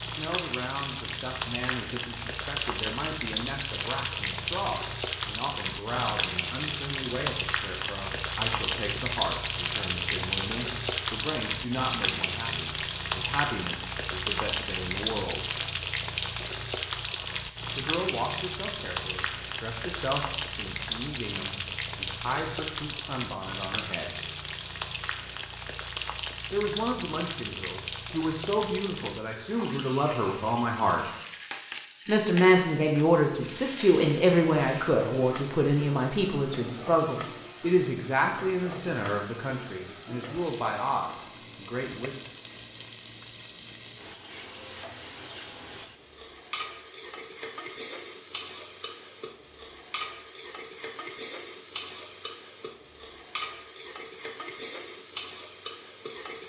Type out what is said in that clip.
Smelled around the stuffed man as if he suspected there might be a nest of rats in the straw. He often growled in an unfriendly way at the Scarecrow. "I shall take to heart," returned the Tin Woodman. "For brains do not make one happy, but happiness is the best thing in the world." The girl washed herself carefully, dressed herself in a clean gingham, and tied her pink sunbonnet on her head. There was one of the Munchkin girls who was so beautiful that I soon grew to love her with all my heart. Mr. Manton gave me orders to assist you in every way I could, or to put any of my people at your disposal. It is exactly in the center of the country, and is ruled by Oz, the great wizard.